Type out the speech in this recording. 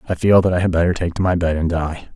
I feel that I had better take to my bed and die.